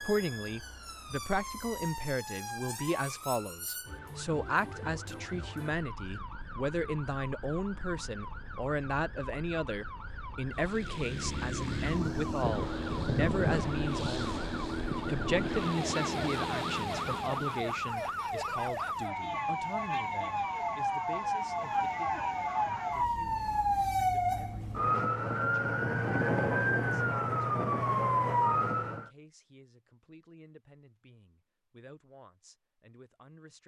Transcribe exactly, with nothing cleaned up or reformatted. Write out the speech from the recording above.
Accordingly, the practical imperative will be as follows. So act as to treat humanity, whether in thine own person or in that of any other, in every case as an end withal, never as means only. The objective necessity of actions from obligation is called duty. Autonomy, then, is the basis of the dignity of the human and of every in case he is a completely independent being, without wants, and with unrestricted